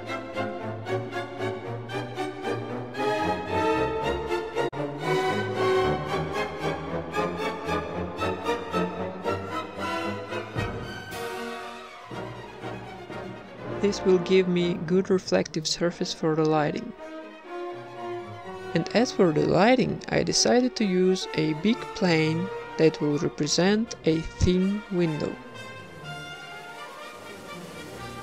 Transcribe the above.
This will give me good reflective surface for the lighting. And as for the lighting, I decided to use a big plane that will represent a thin window.